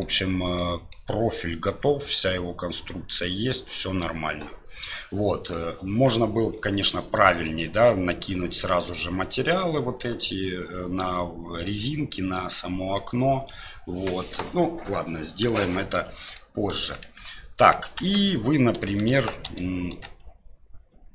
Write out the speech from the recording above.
В общем, профиль готов, вся его конструкция есть, все нормально. Вот, можно было, конечно, правильнее, да, накинуть сразу же материалы вот эти на резинки, на само окно. Вот, ну ладно, сделаем это позже. Так, и вы, например,